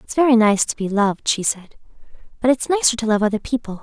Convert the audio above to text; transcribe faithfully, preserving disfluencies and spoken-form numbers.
"It's very nice to be loved," she said. "But it's nicer to love other people."